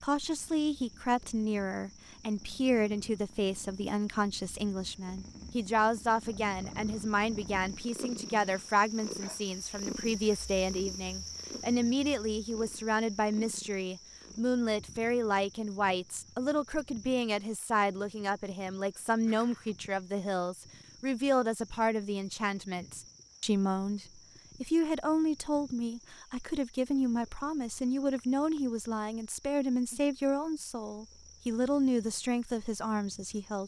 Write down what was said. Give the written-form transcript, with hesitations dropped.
Cautiously, he crept nearer and peered into the face of the unconscious Englishman. He drowsed off again, and his mind began piecing together fragments and scenes from the previous day and evening. And immediately he was surrounded by mystery, moonlit, fairy-like and white, a little crooked being at his side looking up at him like some gnome creature of the hills, revealed as a part of the enchantment. She moaned. "If you had only told me, I could have given you my promise, and you would have known he was lying and spared him and saved your own soul." He little knew the strength of his arms as he held